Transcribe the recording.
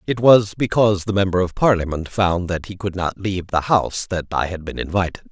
It was because the Member of Parliament found that he could not leave the house that I had been invited.